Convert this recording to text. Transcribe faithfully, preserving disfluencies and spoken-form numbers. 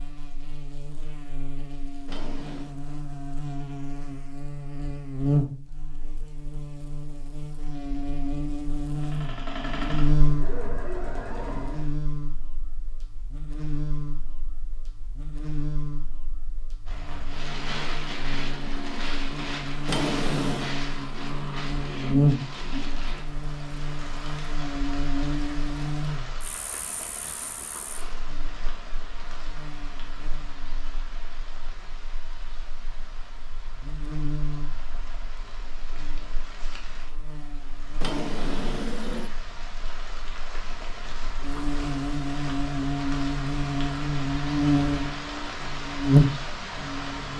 Mm-hmm.